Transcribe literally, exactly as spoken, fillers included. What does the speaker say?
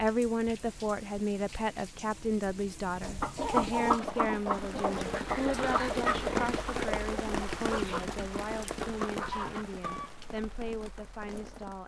Everyone at the fort had made a pet of Captain Dudley's daughter, the harum-scarum little Ginger, who would rather dash across the prairies on her pony like a wild Comanche Indian than play with the finest doll